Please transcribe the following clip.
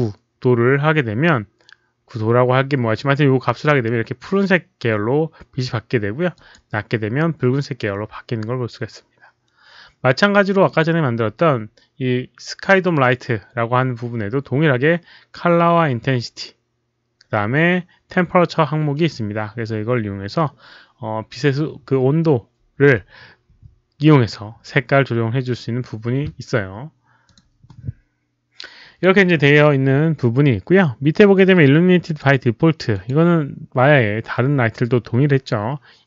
구도를 하게 되면 구도라고 하기 뭐하지만 이 값을 하게 되면 이렇게 푸른색 계열로 빛이 바뀌게 되고요. 낮게 되면 붉은색 계열로 바뀌는 걸 볼 수가 있습니다. 마찬가지로 아까 전에 만들었던 이 스카이돔 라이트라고 하는 부분에도 동일하게 컬러와 인텐시티 그 다음에 템퍼러처 항목이 있습니다. 그래서 이걸 이용해서 빛의 그 온도를 이용해서 색깔 조정을 해줄 수 있는 부분이 있어요. 이렇게 이제 되어 있는 부분이 있고요. 밑에 보게 되면 Illuminated by Default 이거는 마야의 다른 라이트들도 동일했죠.